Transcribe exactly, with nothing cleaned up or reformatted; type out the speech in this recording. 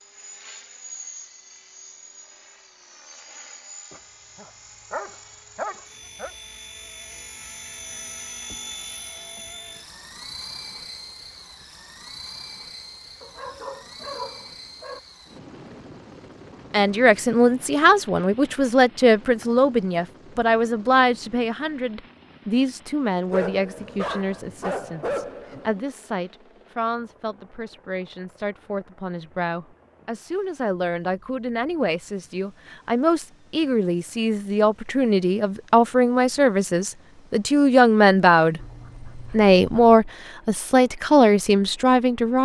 And Your Excellency has one, which was led to Prince Lobenyev, but I was obliged to pay a hundred. These two men were the executioner's assistants. At this sight, Franz felt the perspiration start forth upon his brow. As soon as I learned I could in any way assist you, I most eagerly seized the opportunity of offering my services. The two young men bowed. Nay, more, a slight colour seemed striving to rise